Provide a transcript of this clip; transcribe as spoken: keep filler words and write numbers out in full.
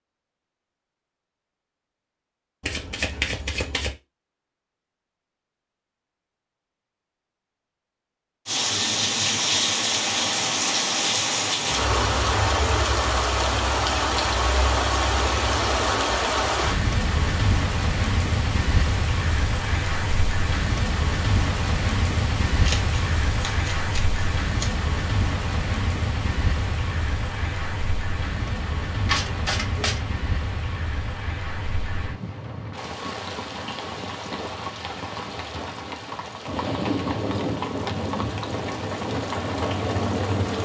(no speech)